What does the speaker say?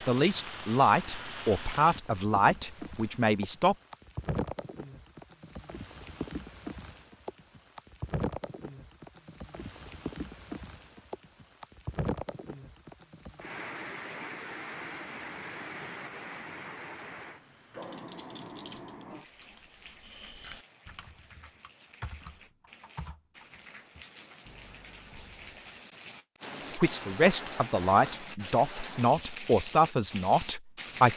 The least light or part of light which may be stopped which the rest of the light doth not or suffers not, I